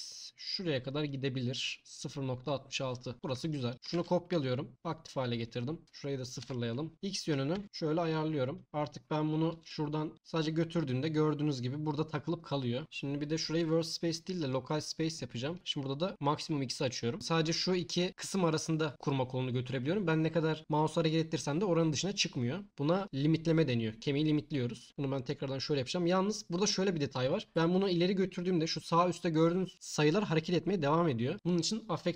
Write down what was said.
şuraya kadar gidebilir. 0.66. Burası güzel. Şunu kopyalıyorum. Aktif hale getirdim. Şurayı da sıfırlayalım. X yönünü şöyle ayarlıyorum. Artık ben bunu şuradan sadece götürdüğümde gördüğünüz gibi burada takılıp kalıyor. Şimdi bir de şurayı workspace değil de local space yapacağım. Şimdi burada da maksimum X'i açıyorum. Sadece şu iki kısım arasında kurma kolunu götürebiliyorum. Ben ne kadar mouse hareket ettirsem de oranın dışına çıkmıyor. Buna limitleme deniyor. Kemiği limitliyoruz. Bunu ben tekrardan şöyle yapacağım. Yalnız burada şöyle bir detay var. Ben bunu ileri götürdüğümde şu sağ üstte gördüğünüz sayılar hareket etmeye devam ediyor. Bunun için affect